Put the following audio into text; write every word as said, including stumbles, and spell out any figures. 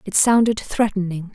It sounded threatening.